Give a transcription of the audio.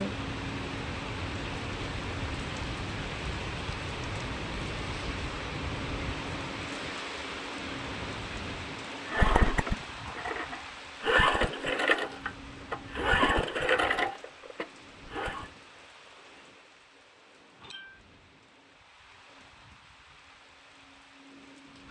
(no speech)